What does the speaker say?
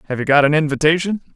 Have you got an invitation?